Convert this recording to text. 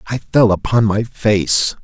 I fell upon my face.